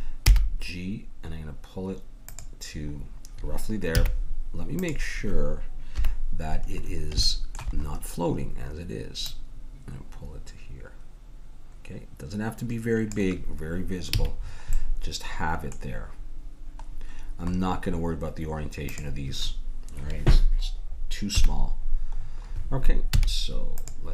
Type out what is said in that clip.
G, and I'm going to pull it to roughly there. Let me make sure that it is not floating as it is. I'm going to pull it to here. Okay, it doesn't have to be very big or very visible. Just have it there. I'm not going to worry about the orientation of these. All right, it's too small. Okay, so